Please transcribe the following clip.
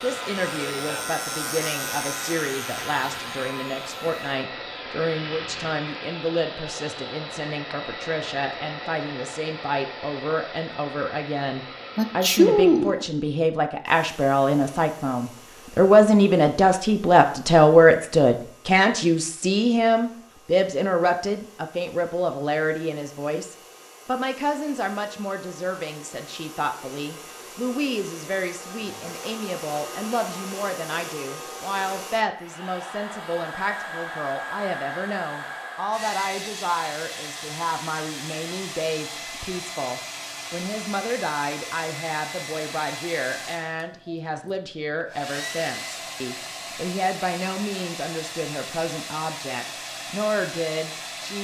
This interview was but the beginning of a series that lasted during the next fortnight, during which time the invalid persisted in sending for Patricia and fighting the same fight over and over again. I've seen a big fortune behave like an ash barrel in a cyclone. There wasn't even a dust heap left to tell where it stood. Can't you see him? Bibbs interrupted, a faint ripple of hilarity in his voice. But my cousins are much more deserving, said she thoughtfully. Louise is very sweet and amiable and loves you more than I do, while Beth is the most sensible and practical girl I have ever known. All that I desire is to have my remaining days peaceful. When his mother died, I had the boy brought here, and he has lived here ever since. But he had by no means understood her present object, nor did